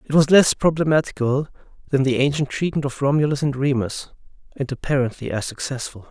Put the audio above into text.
It was less problematical than the ancient treatment of Romulus and Remus, and apparently as successful.